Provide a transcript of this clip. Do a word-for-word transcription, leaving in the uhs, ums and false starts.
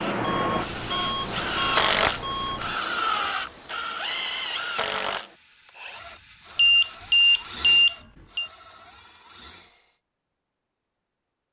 (no speech)